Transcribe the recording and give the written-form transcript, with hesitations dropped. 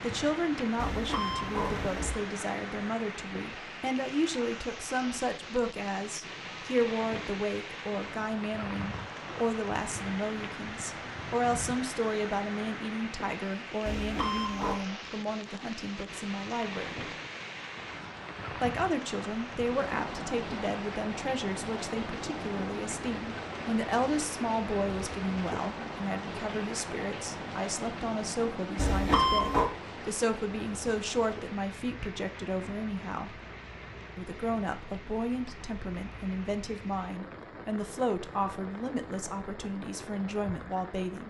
The children did not wish me to read the books they desired their mother to read, and I usually took some such book as Hereward the Wake, or Guy Mannering, or The Last of the Mohicans, or else some story about a man-eating tiger or a man-eating lion from one of the hunting books in my library. Like other children, they were apt to take to bed with them treasures which they particularly esteemed. When the eldest small boy was getting well, and had recovered his spirits, I slept on a sofa beside his bed, the sofa being so short that my feet projected over anyhow. With a grown-up of buoyant temperament and inventive mind, and the float offered limitless opportunities for enjoyment while bathing.